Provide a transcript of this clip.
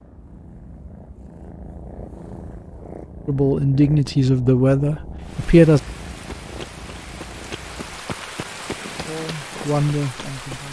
Indignities of the weather appeared as wonder and